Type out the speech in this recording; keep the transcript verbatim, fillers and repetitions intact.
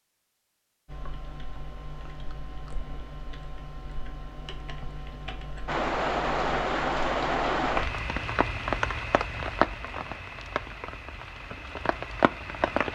(no speech)